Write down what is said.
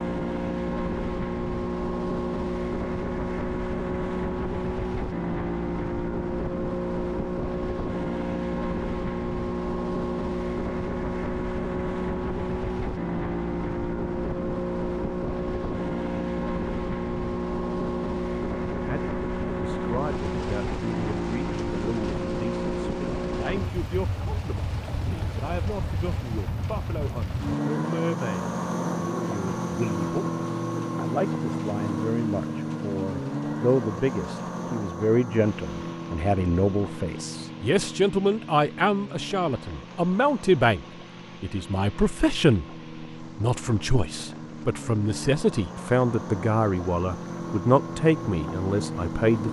Thank you for your compliment, but I have not forgotten your buffalo hunt, your mermaid, your willy. I liked this lion very much, for though the biggest, he was very gentle and had a noble face. Yes, gentlemen, I am a charlatan, a mountebank. It is my profession, not from choice, but from necessity. Found that the Gariwala would not take me unless I paid the